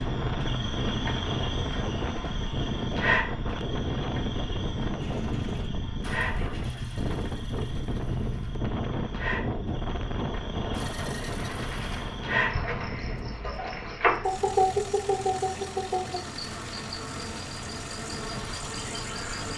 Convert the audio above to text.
(no speech)